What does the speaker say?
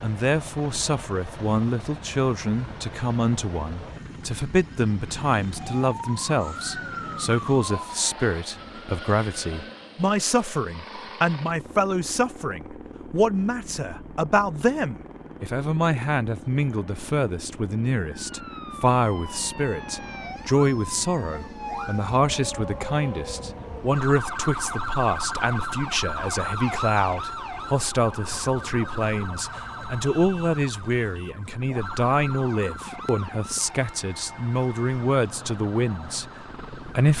and therefore suffereth one little children to come unto one, to forbid them betimes to love themselves. So causeth the spirit of gravity. My suffering and my fellow suffering, what matter about them? If ever my hand hath mingled the furthest with the nearest, fire with spirit, joy with sorrow, and the harshest with the kindest, wandereth twixt the past and the future as a heavy cloud, hostile to sultry plains, and to all that is weary and can neither die nor live. One hath scattered mouldering words to the winds, and if